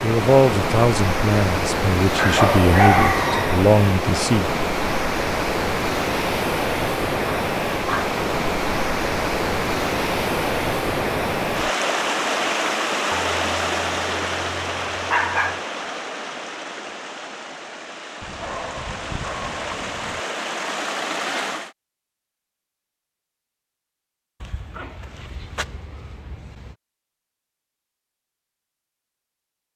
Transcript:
He revolves 1,000 plans by which he should be enabled to prolong the sea.